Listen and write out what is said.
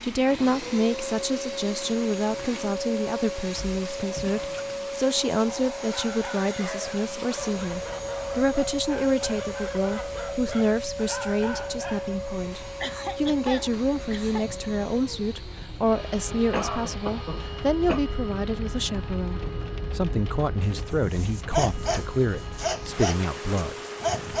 She dared not make such a suggestion without consulting the other person least concerned, so she answered that she would write Mrs. Smith or see her. The repetition irritated the girl, whose nerves were strained to snapping point. "You'll engage a room for you next to her own suite, or as near as possible. Then you'll be provided with a chaperone." Something caught in his throat and he coughed to clear it, spitting out blood.